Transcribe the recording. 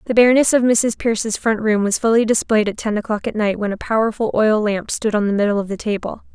The bareness of Mrs. Pierce's front room was fully displayed at 10 o'clock at night when a powerful oil lamp stood on the middle of the table.